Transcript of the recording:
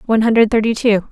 132.